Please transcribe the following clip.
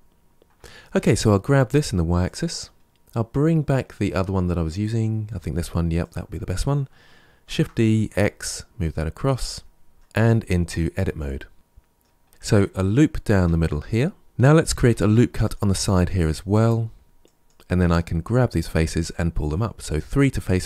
Okay, so I'll grab this in the y-axis. I'll bring back the other one that I was using. I think this one, yep, that'll be the best one. Shift D, X, move that across, and into edit mode. So a loop down the middle here. Now let's create a loop cut on the side here as well. And then I can grab these faces and pull them up. So 3 to face